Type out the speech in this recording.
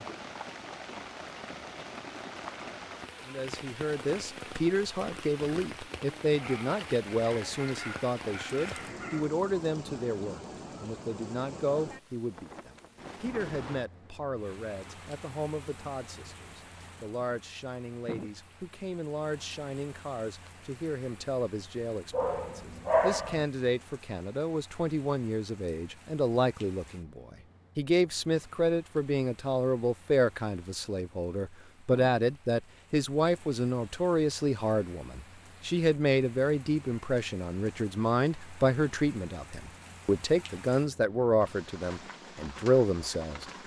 And as he heard this, Peter's heart gave a leap. If they did not get well as soon as he thought they should, he would order them to their work, and if they did not go, he would beat them. Peter had met parlor Reds at the home of the Todd sisters, the large, shining ladies who came in large, shining cars to hear him tell of his jail experiences. This candidate for Canada was 21 years of age and a likely-looking boy. He gave Smith credit for being a tolerable, fair kind of a slaveholder, but added that his wife was a notoriously hard woman. She had made a very deep impression on Richard's mind by her treatment of him. Would take the guns that were offered to them and drill themselves